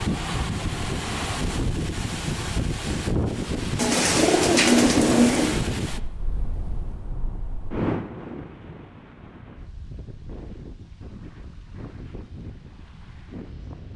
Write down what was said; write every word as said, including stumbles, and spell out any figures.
(no speech)